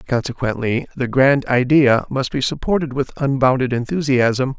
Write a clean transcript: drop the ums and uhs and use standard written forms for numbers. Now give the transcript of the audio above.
Consequently, the grand idea must be supported with unbounded enthusiasm